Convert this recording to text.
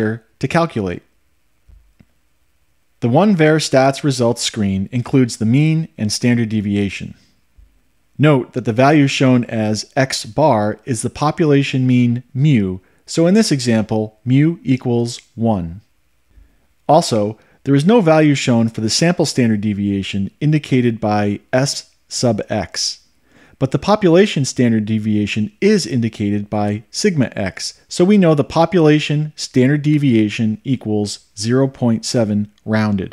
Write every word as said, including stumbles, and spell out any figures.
to calculate. The OneVer Stats results screen includes the mean and standard deviation. Note that the value shown as x bar is the population mean mu, so in this example, mu equals one. Also, there is no value shown for the sample standard deviation indicated by S sub x, but the population standard deviation is indicated by sigma x, so we know the population standard deviation equals zero point seven rounded.